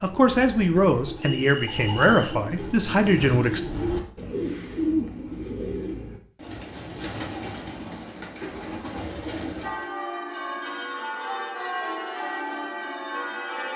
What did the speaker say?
Of course, as we rose and the air became rarefied, this hydrogen would